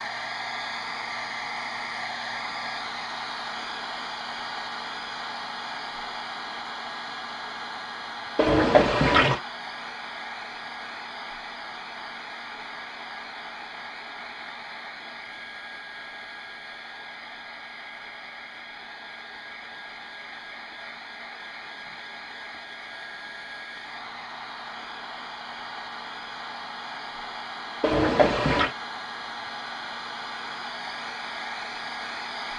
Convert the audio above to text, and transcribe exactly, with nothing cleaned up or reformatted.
(no speech)